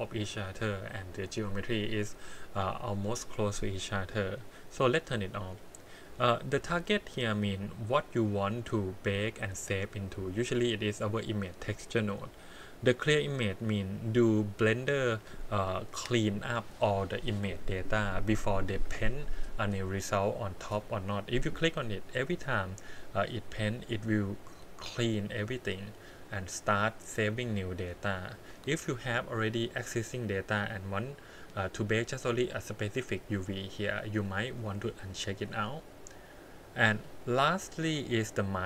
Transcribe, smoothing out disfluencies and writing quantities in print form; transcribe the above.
of each other and the geometry is almost close to each other. So let's turn it off. The target here means what you want to bake and save into. Usually it is our image texture node. The clear image means do Blender clean up all the image data before they paint a new result on top or not. If you click on it, every time it paint, it will clean everything and start saving new data. If you have already existing data and want to bake just only a specific UV here, you might want to uncheck it out. And lastly is the